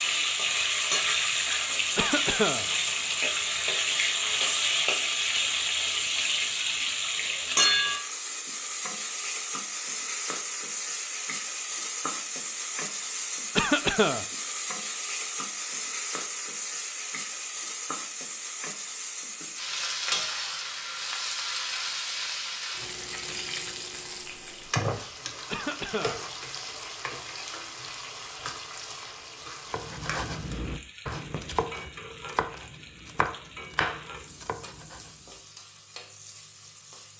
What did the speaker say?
(no speech)